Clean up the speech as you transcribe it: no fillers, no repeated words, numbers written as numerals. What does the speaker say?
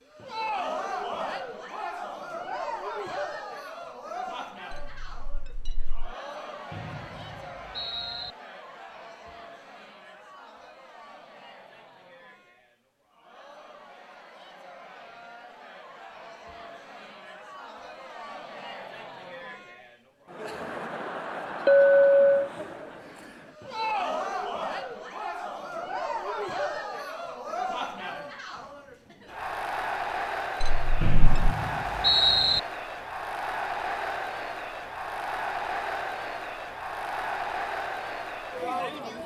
(no speech)